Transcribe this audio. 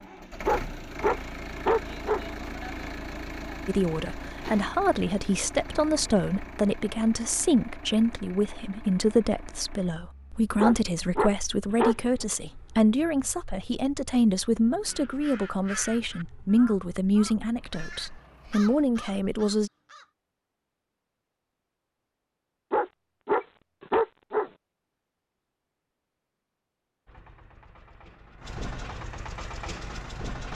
The order, and hardly had he stepped on the stone than it began to sink gently with him into the depths below. We granted his request with ready courtesy, and during supper he entertained us with most agreeable conversation, mingled with amusing anecdotes. When morning came, it was as